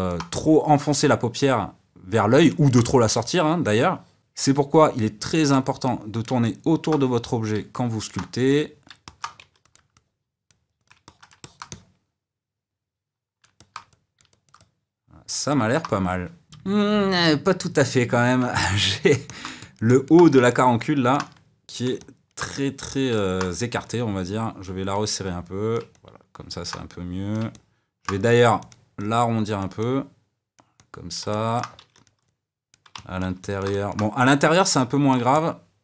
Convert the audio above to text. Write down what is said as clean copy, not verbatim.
trop enfoncer la paupière vers l'œil ou de trop la sortir hein, d'ailleurs. C'est pourquoi il est très important de tourner autour de votre objet quand vous sculptez. Ça m'a l'air pas mal. Pas tout à fait quand même. J'ai le haut de la caroncule là qui est très écarté on va dire. Je vais la resserrer un peu. Voilà, comme ça c'est un peu mieux. Je vais d'ailleurs l'arrondir un peu. Comme ça. À l'intérieur. Bon, à l'intérieur, c'est un peu moins grave.